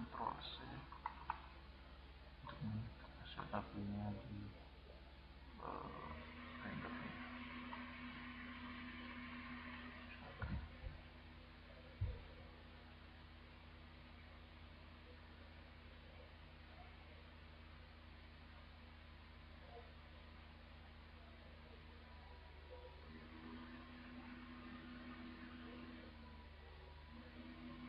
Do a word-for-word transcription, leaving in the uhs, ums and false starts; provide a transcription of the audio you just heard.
proses untuk setupnya di uh, rendernya.